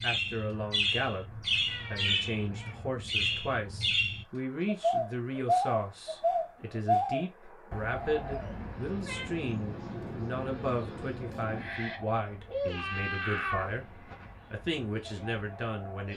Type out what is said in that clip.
After a long gallop, having changed horses twice, we reached the Rio Sauce. It is a deep, rapid, little stream not above 25 feet wide. It has made a good fire, a thing which is never done when it